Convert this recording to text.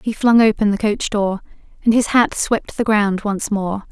He flung open the coach door, and his hat swept the ground once more.